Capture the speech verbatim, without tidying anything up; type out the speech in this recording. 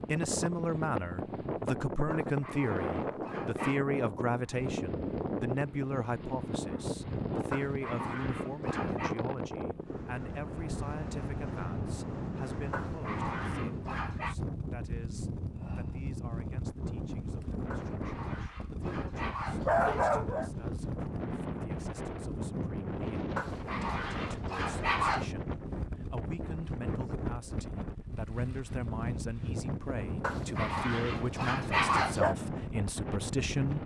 In a similar manner, the Copernican theory, the theory of gravitation, the nebular hypothesis, the theory of uniformity in geology, and every scientific advance has been opposed on the same grounds, that is, that these are against the teachings of the Christian Church. The theologians post this as proof of the existence of a supreme being, towards superstition, a weakened mental capacity that renders their minds an easy prey to a fear which manifests itself in superstition,